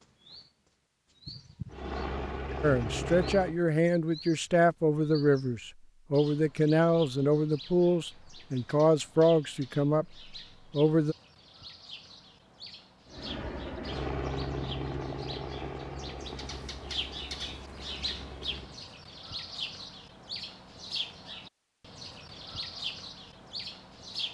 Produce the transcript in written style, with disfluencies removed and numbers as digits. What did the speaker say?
Turn, stretch out your hand with your staff over the rivers, over the canals and over the pools, and cause frogs to come up over the...